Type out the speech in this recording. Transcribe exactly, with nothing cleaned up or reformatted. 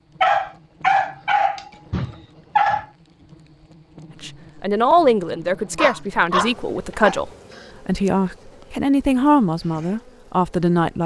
And in all England there could scarce be found his equal with the cudgel. And he asked, "Can anything harm us, mother, after the night like